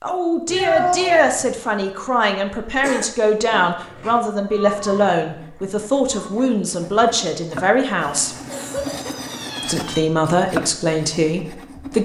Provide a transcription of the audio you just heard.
"Oh, dear, dear," said Fanny, crying and preparing to go down rather than be left alone, with the thought of wounds and bloodshed in the very house. "Presently, mother," explained he. "The